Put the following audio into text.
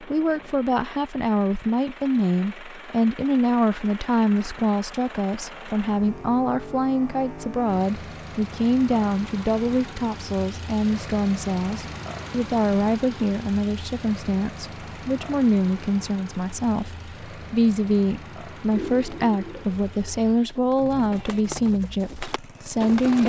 We worked for about half an hour with might and main, and in an hour from the time the squall struck us, from having all our flying kites abroad, we came down to double reefed topsails and the storm sails, with our arrival here another circumstance which more nearly concerns myself, viz., my first act of what the sailors will allow to be seamanship, sending